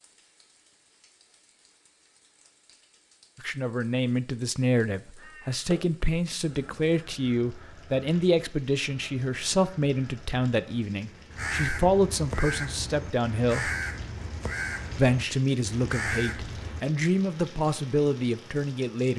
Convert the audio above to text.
Of her name into this narrative has taken pains to declare to you that in the expedition she herself made into town that evening, she followed some person's step downhill, vanished to meet his look of hate, and dream of the possibility of turning it later